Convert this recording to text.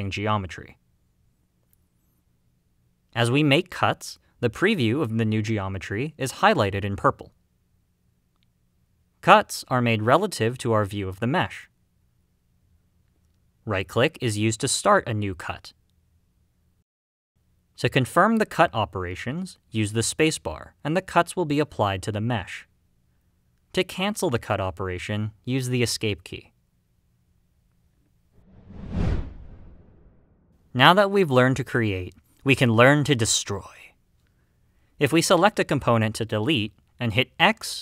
geometry. As we make cuts, the preview of the new geometry is highlighted in purple. Cuts are made relative to our view of the mesh. Right-click is used to start a new cut. To confirm the cut operations, use the spacebar, and the cuts will be applied to the mesh. To cancel the cut operation, use the Escape key. Now that we've learned to create, we can learn to destroy. If we select a component to delete and hit X